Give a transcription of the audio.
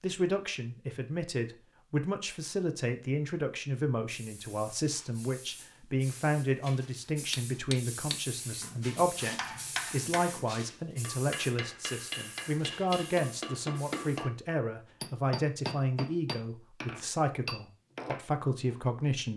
This reduction, if admitted, would much facilitate the introduction of emotion into our system, which, being founded on the distinction between the consciousness and the object, is likewise an intellectualist system. We must guard against the somewhat frequent error of identifying the ego with the psychical, that faculty of cognition